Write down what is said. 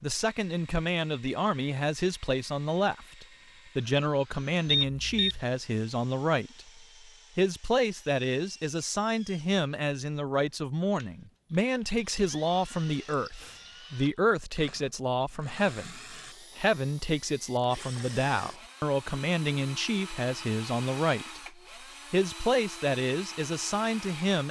The second in command of the army has his place on the left. The general commanding in chief has his on the right. His place, that is assigned to him as in the rites of mourning. Man takes his law from the earth. The earth takes its law from heaven. Heaven takes its law from the Tao. The general commanding in chief has his on the right. His place, that is assigned to him